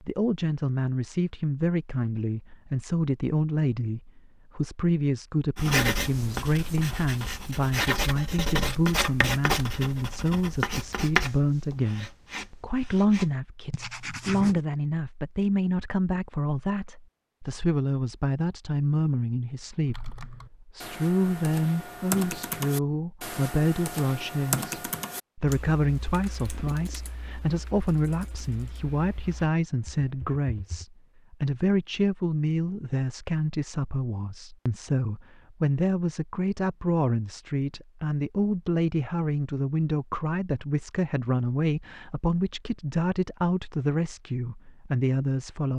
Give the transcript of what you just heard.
The old gentleman received him very kindly, and so did the old lady, whose previous good opinion of him was greatly enhanced by his wiping his boots on the mat until the soles of his feet burnt again. "Quite long enough, Kit. Longer than enough, but they may not come back for all that." The Swiveller was by that time murmuring in his sleep, "Strew then, oh strew, a bed of rushes." The recovering twice or thrice, and as often relapsing, he wiped his eyes and said grace, and a very cheerful meal their scanty supper was. And so, when there was a great uproar in the street, and the old lady hurrying to the window cried that Whisker had run away, upon which Kit darted out to the rescue, and the others followed.